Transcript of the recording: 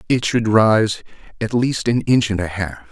It should rise at least 1.5 inches.